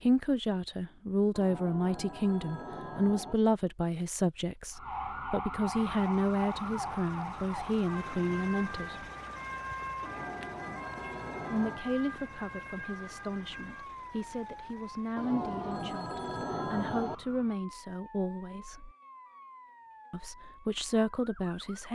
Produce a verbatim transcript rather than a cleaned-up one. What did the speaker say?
Hinkojata ruled over a mighty kingdom and was beloved by his subjects, but because he had no heir to his crown, both he and the queen lamented. When the Caliph recovered from his astonishment, he said that he was now indeed enchanted, and hoped to remain so always, which circled about his head.